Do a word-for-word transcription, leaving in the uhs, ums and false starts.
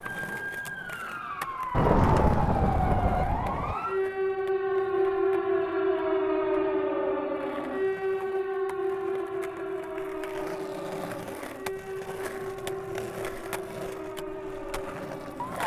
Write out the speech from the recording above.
(no speech)